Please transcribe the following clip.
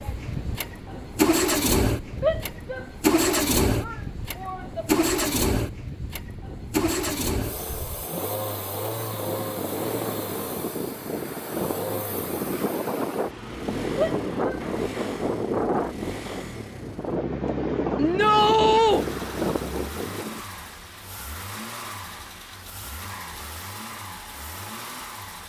(no speech)